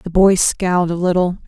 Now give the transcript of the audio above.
The boy scowled a little.